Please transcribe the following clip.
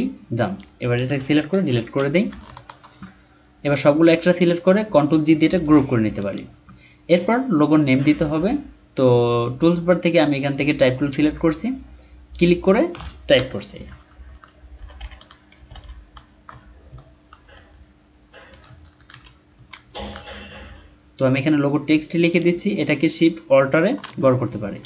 যান। এবার এটা সিলেক্ট করে ডিলিট করে দেই। এবার সবগুলো একটা সিলেক্ট করে কন্ট্রোল জি দিয়ে এটা গ্রুপ করে নিতে পারি। এরপর লোগোর নেম দিতে হবে। তো টুলস বার থেকে আমি এখান থেকে টাইপ টুল সিলেক্ট করছি, ক্লিক করে টাইপ করছি। তো আমি এখানে লোগো টেক্সট লিখে দিচ্ছি, এটাকে শিফট অল্টারে বড় করতে পারি।